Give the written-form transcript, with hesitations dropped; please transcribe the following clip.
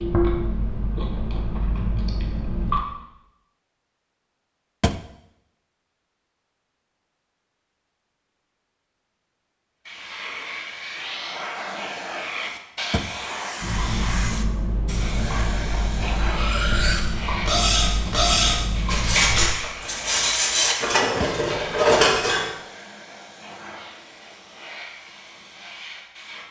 (no speech)